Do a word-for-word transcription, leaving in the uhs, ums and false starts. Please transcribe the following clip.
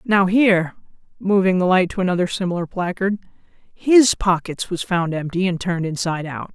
Now here, moving the light to another similar placard, his pockets was found empty and turned inside out.